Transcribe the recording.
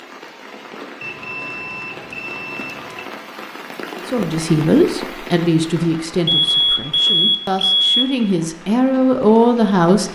Saw deceivers, at least to the extent of suppression, thus shooting his arrow o'er the house